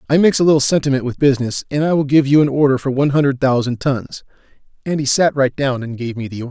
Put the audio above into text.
I mix a little sentiment with business, and I will give you an order for 100,000 tons. And he sat right down and gave me the order.